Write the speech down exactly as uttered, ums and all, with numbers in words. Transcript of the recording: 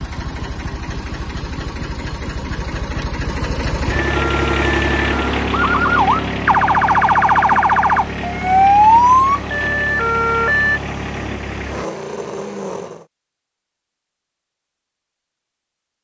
(no speech)